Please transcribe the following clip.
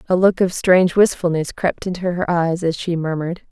A look of strange wistfulness crept into her eyes as she murmured,